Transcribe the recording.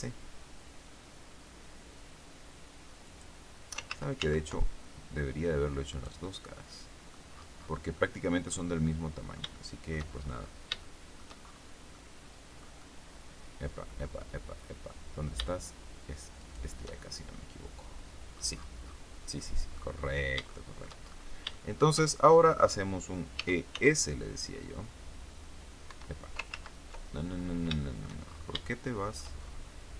Sabe que de hecho debería de haberlo hecho en las dos caras, porque prácticamente son del mismo tamaño, así que pues nada. Epa, ¿dónde estás? Es este de acá, si no me equivoco. Sí, correcto. Entonces ahora hacemos un ES, le decía yo. Epa. No. ¿Por qué te vas